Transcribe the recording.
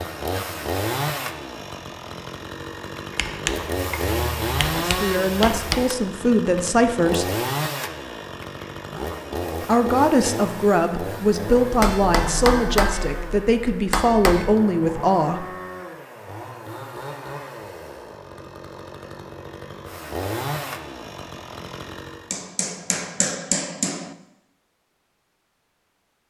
We are less wholesome food than ciphers. Our goddess of grub was built on lines so majestic that they could be followed only with awe.